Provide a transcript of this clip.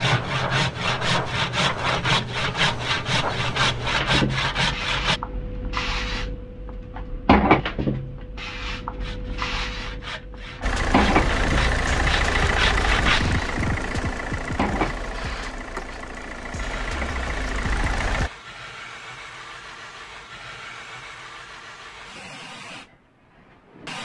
(no speech)